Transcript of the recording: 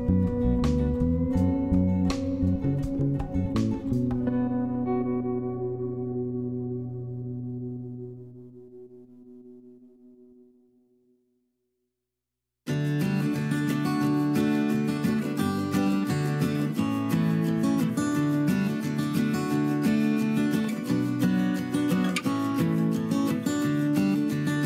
(no speech)